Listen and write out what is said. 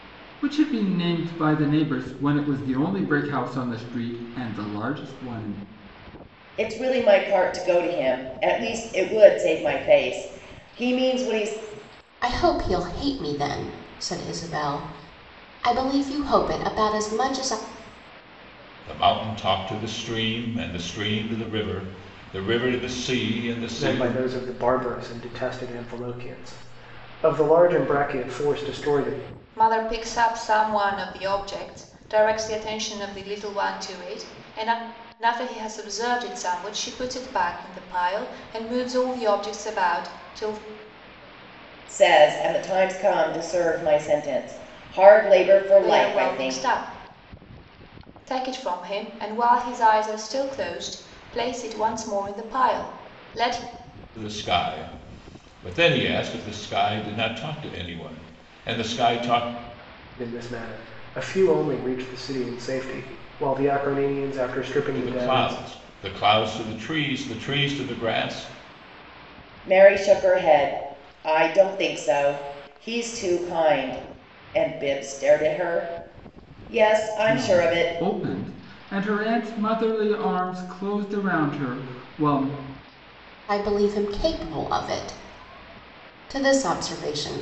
which had been named by the neighbors when it was the only brick house on the street and the largest one. It's really my part to go to him. At least it would save my face. He means what he's... I hope he'll hate me then, said Isabel. I believe you hope it about as much as I... The mountain talked to the stream, and the stream to the river to the sea, and the sea... Then by those of the barbarous and detested Amphilochians. Of the large and brachioid force destroyed it. Mother picks up some one of the objects, directs the attention of the little one to it, and after he has observed it somewhat, she puts it back in the pile and moves all the objects about till... Says, and the time's come to serve my sentence. Hard labor for life, I think. Stop. Take it from him, and while his eyes are still closed, place it once more in the pile. Let him... To the sky. But then he asked if the sky did not talk to anyone. And the sky talked... In this manner, a few only reached the city in safety, while the Acarnanians, after stripping the clouds, the clouds to the trees to the grass. Mary shook her head. I don't think so. He's too kind. And Bibbs stared at her. Yes, I'm sure of it. Opened, and her aunt's motherly arms closed around her, while... I believe him capable of it. To this observation,